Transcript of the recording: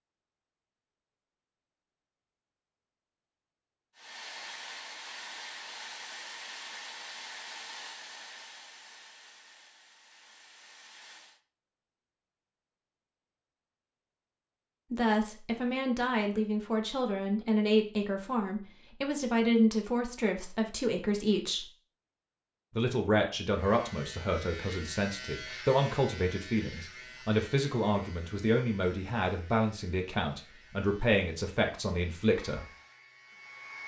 Thus, if a man died leaving 4 children and an 8-acre farm, it was divided into 4 strips of 2 acres each. The little wretch had done her utmost to hurt her cousin's sensitive, though uncultivated feelings, and a physical argument was the only mode he had of balancing the account and repaying its effects on the inflictor.